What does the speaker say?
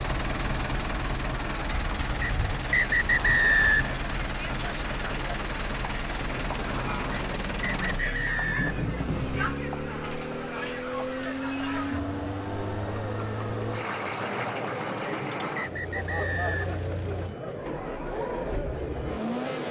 (no speech)